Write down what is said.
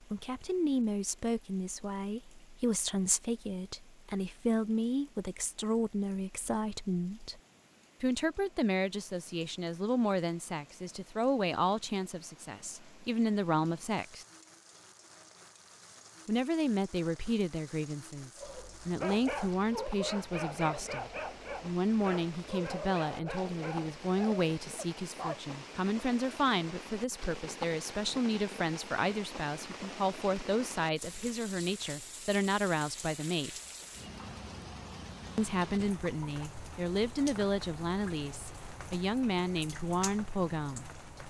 When Captain Nemo spoke in this way, he was transfigured, and he filled me with extraordinary excitement. To interpret the marriage association as little more than sex is to throw away all chance of success, even in the realm of sex. Whenever they met, they repeated their grievances, and at length Huarn's patience was exhausted, and one morning he came to Bella and told her that he was going away to seek his fortune. Common friends are fine, but for this purpose there is special need of friends for either spouse who can call forth those sides of his or her nature that are not aroused by the mate. Things happened in Brittany. There lived in the village of Lanelise a young man named Huarn Pogam.